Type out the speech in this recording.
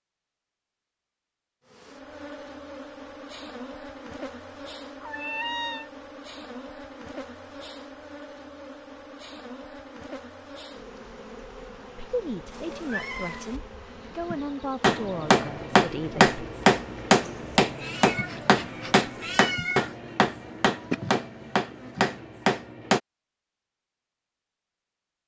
Please, they do not threaten. Go and unbar the door, Oliver, said Edith.